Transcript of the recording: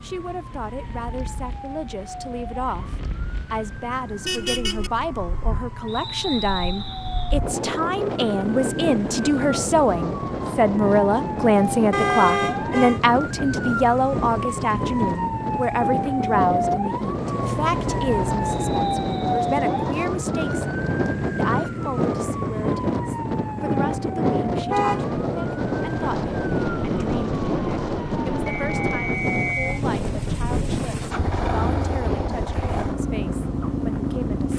She would have thought it rather sacrilegious to leave it off. As bad as forgetting her Bible or her collection dime. "It's time Anne was in to do her sewing," said Marilla, glancing at the clock, and then out into the yellow August afternoon, where everything drowsed in the heat. "Fact is, Mrs. Spencer, there's been a queer mistake somewhere, and I've come over to see where it is." For the rest of the week, she talked picnic and thought picnic and dreamed picnic. It was the first time in her whole life that childish lips voluntarily touched Anne's face. When he came into